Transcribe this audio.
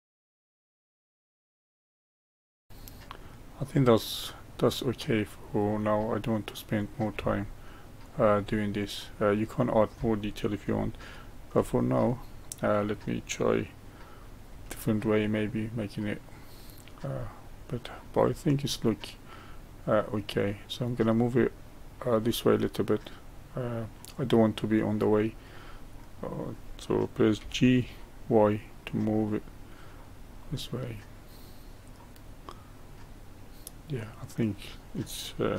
I think that's okay for now. I don't want to spend more time doing this. You can add more detail if you want, but for now let me try different way, maybe making it better, but I think it's look okay. So I'm gonna move it this way a little bit. I don't want to be on the way, so press G, Y to move it this way. Yeah, I think it's